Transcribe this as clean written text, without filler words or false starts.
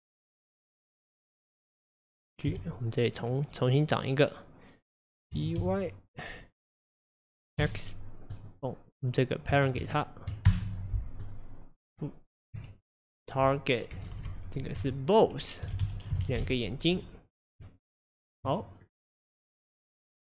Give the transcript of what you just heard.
我们这里重新长一个 dy x， 我们这个 parent 给它 target， 这个是 both 2个眼睛。好，